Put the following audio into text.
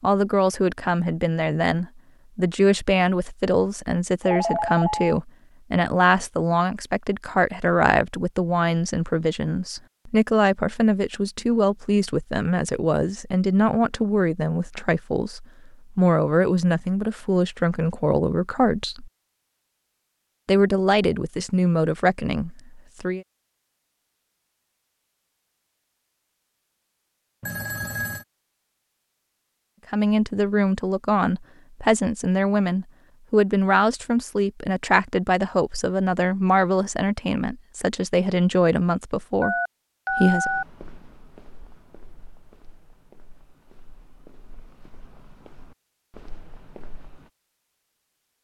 All the girls who had come had been there then. The Jewish band with fiddles and zithers had come too, and at last the long-expected cart had arrived with the wines and provisions. Nikolai Parfenovitch was too well pleased with them as it was, and did not want to worry them with trifles. Moreover, it was nothing but a foolish drunken quarrel over cards. They were delighted with this new mode of reckoning. Coming into the room to look on, peasants and their women, who had been roused from sleep and attracted by the hopes of another marvelous entertainment, such as they had enjoyed a month before.